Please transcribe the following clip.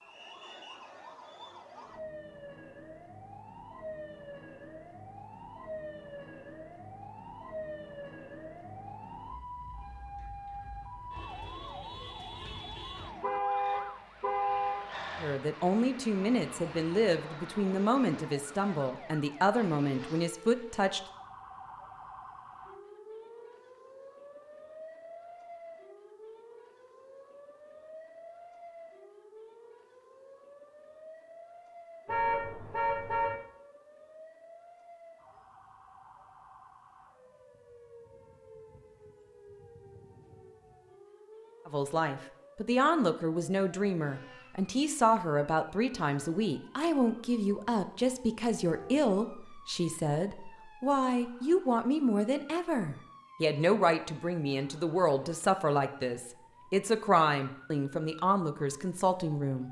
That only 2 minutes had been lived between the moment of his stumble and the other moment when his foot touched. Pavel's life. But the onlooker was no dreamer, and he saw her about 3 times a week. "I won't give you up just because you're ill," she said. "Why, you want me more than ever." He had no right to bring me into the world to suffer like this. It's a crime. From the onlooker's consulting room.